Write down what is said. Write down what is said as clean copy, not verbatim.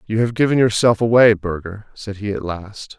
"You have given yourself away, Burger," said he at last.